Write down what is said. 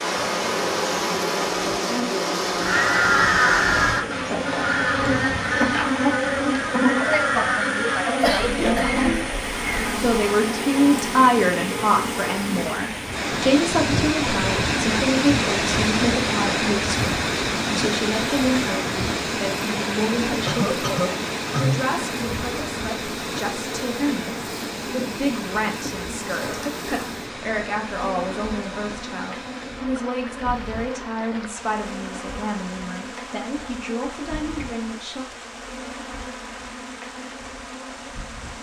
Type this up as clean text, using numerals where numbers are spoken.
So they were too tired and hot for any more. Jane slept until the time, something in her throat seemed to make the pot move swiftly, and so she left the room open, that the woman had shaped it. Her dress looked like a slip just to her knees, with a big rent in the skirt. Eric, after all, was only a birth child, and his legs got very tired in spite of the music and the moonlight. Then he drew off the diamond ring which